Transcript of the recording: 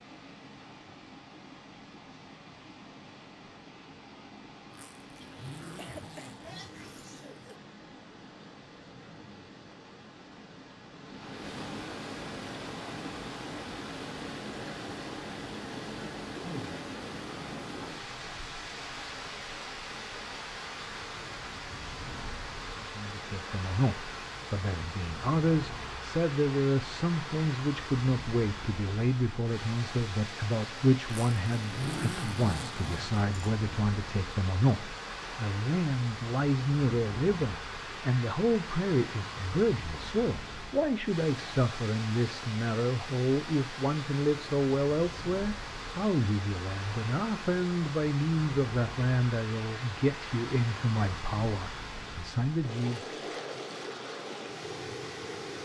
Others said there were some things which could not wait to be laid before the council, but about which one had at once to decide whether to undertake them or not. The land lies near a river, and the whole prairie is virgin soil. Why should I suffer in this narrow hole if one can live so well elsewhere? I'll give you land enough, and by means of that land I will get you into my power. I signed the deed.